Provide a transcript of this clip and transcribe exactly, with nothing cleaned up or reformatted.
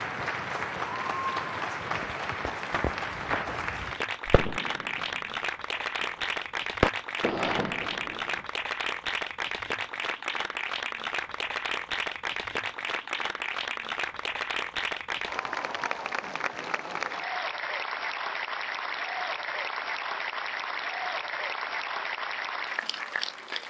(no speech)